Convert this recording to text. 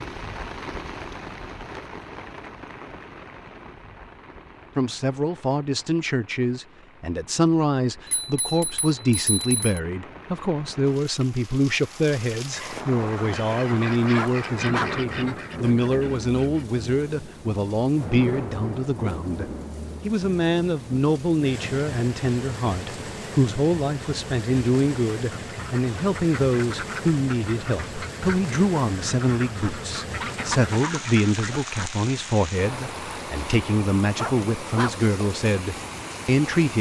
From several far-distant churches, and at sunrise, the corpse was decently buried. Of course, there were some people who shook their heads. There always are when any new work is undertaken. The miller was an old wizard with a long beard down to the ground. He was a man of noble nature and tender heart, whose whole life was spent in doing good and in helping those who needed help. So he drew on the 7-league boots, settled the invisible cap on his forehead, and taking the magical whip from his girdle said, "Entreaty